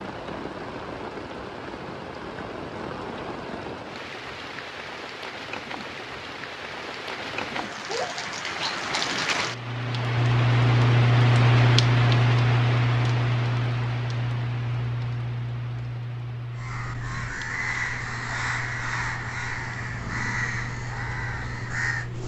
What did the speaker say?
(no speech)